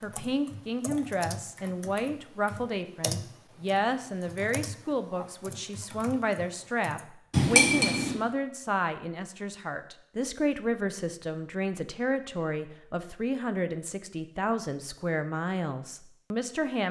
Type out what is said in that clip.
her pink gingham dress and white ruffled apron, yes, and the very school books which she swung by their strap, waking a smothered sigh in Esther's heart. This great river system drains a territory of 360,000 square miles. Mr. Ham